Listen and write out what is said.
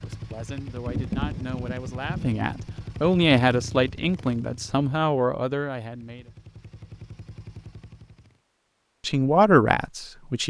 It was pleasant, though I did not know what I was laughing at. Only I had a slight inkling that somehow or other I had made watching water rats, which